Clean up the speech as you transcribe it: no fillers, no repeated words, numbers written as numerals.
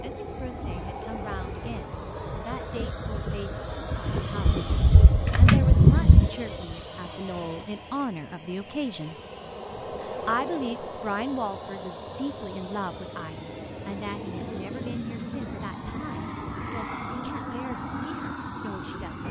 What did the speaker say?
Jesse's birthday had come round again. That date was laid at the house, and there was much chirping at the knoll in honor of the occasion. I believe Brian Walford was deeply in love with Ida, and that he has never been here since that time, because he can't bear to see her, so she does